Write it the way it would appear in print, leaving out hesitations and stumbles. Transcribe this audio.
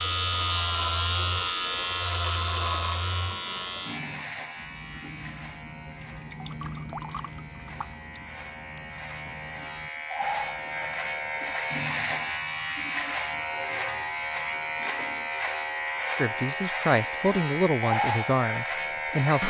of Jesus Christ holding the little ones in his arms, and how